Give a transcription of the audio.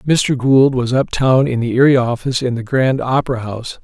Mr. Gould was uptown in the Erie office in the Grand Opera House.